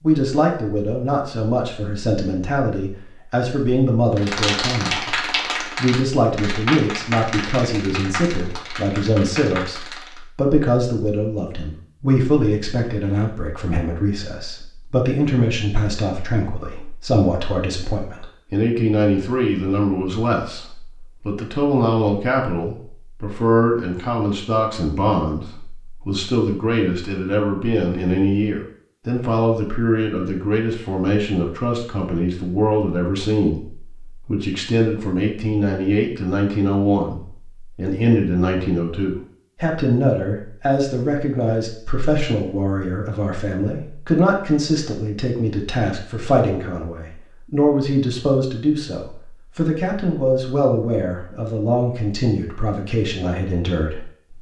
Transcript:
We disliked the widow not so much for her sentimentality as for being the mother of Bill Conway. We disliked Mr. Weeks not because he was insipid, like his own syrups, but because the widow loved him. We fully expected an outbreak from him at recess, but the intermission passed off tranquilly, somewhat to our disappointment. In 1893, the number was less, but the total nominal capital, preferred and common stocks and bonds, was still the greatest it had ever been in any year. Then followed the period of the greatest formation of trust companies the world had ever seen, which extended from 1898 to 1901 and ended in 1902. Captain Nutter, as the recognized professional warrior of our family, could not consistently take me to task for fighting Conway, nor was he disposed to do so, for the captain was well aware of the long-continued provocation I had endured.